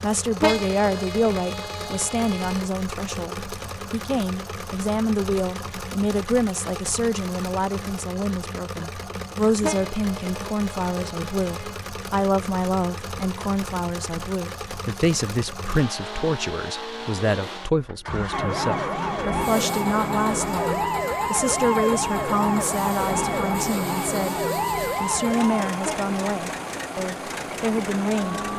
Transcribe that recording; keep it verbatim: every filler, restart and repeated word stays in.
Master Beauregard, the wheelwright, was standing on his own threshold. He came, examined the wheel, and made a grimace like a surgeon when the latter thinks a limb is broken. Roses are pink and cornflowers are blue. I love my love, and cornflowers are blue. The face of this prince of torturers was that of Teufelsbürst himself. Her flush did not last long. The sister raised her calm, sad eyes to Fantine and said, Monsieur le Maire has gone away. There, there had been rain,